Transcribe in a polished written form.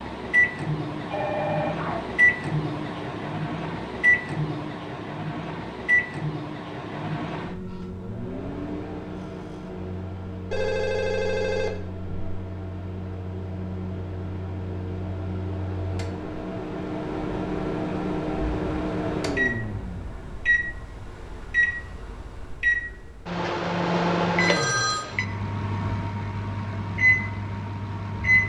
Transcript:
(no speech)